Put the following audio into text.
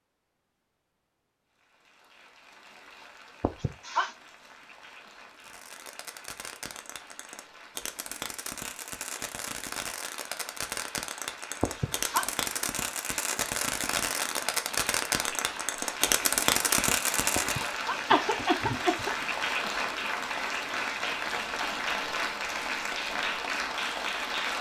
(no speech)